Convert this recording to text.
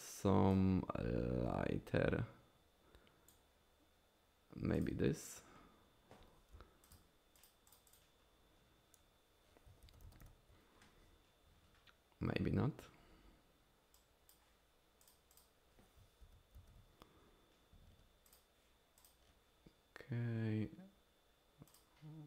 some lighter, maybe this. Maybe not. Okay.